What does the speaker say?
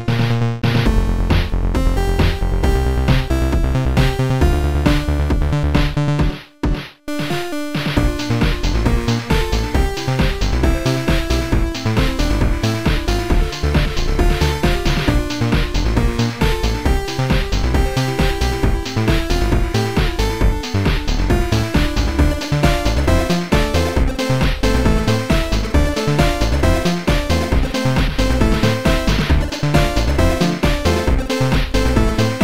(no speech)